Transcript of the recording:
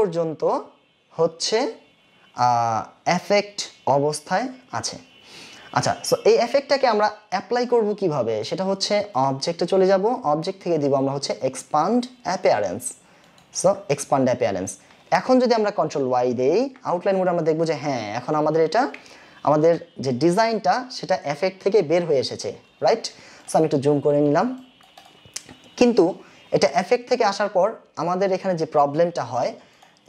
পর্যন্ত হচ্ছে এফেক্ট অবস্থায় আছে। আচ্ছা, সো এই এফেক্টটাকে আমরা অ্যাপ্লাই করব কিভাবে, সেটা হচ্ছে অবজেক্টে চলে যাব, অবজেক্ট থেকে দিব আমরা হচ্ছে expand appearance. So expand appearance. এখন যদি আমরা কন্ট্রোল ওয়াই দেই আউটলাইন মোডে, আমরা দেখব যে হ্যাঁ এখন আমাদের এটা আমাদের যে ডিজাইনটা সেটা এফেক্ট থেকে বের হয়ে এসেছে, রাইট? সো আমি একটু জুম করে নিলাম। কিন্তু এটা এফেক্ট থেকে আসার পর আমাদের এখানে যে প্রবলেমটা হয়,